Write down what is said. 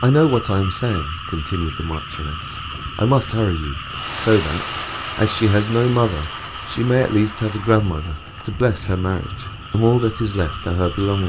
"I know what I am saying," continued the Marchioness. "I must hurry you, so that, as she has no mother, she may at least have a grandmother to bless her marriage, and all that is left to her belonging